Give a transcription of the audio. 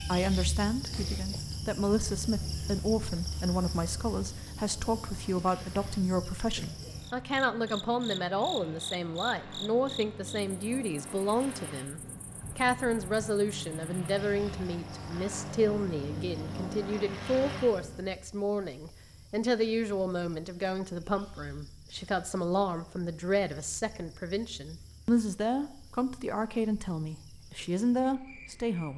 I understand, he began, that Melissa Smith, an orphan and one of my scholars, has talked with you about adopting your profession. I cannot look upon them at all in the same light, nor think the same duties belong to them. Catherine's resolution of endeavouring to meet Miss Tilney again continued in full force the next morning, until the usual moment of going to the pump room. She felt some alarm from the dread of a second prevention. Liz is there? Come to the arcade and tell me. If she isn't there, stay home.